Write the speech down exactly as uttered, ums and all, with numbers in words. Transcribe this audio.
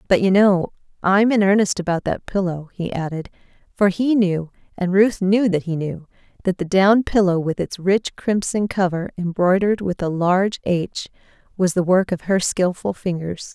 But you know, I'm in earnest about that pillow," he added, for he knew, and Ruth knew that he knew, that the down pillow with its rich crimson cover embroidered with a large H was the work of her skillful fingers.